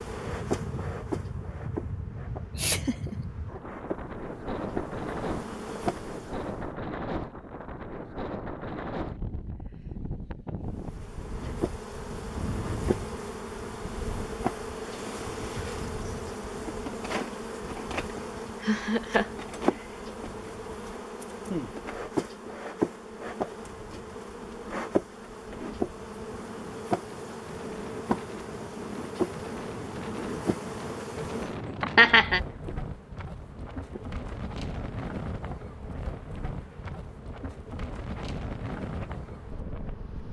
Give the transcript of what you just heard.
(no speech)